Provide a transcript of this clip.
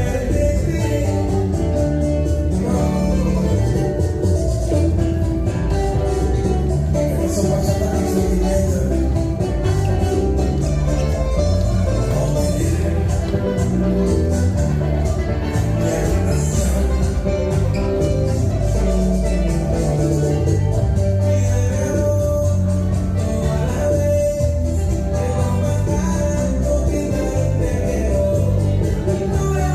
(no speech)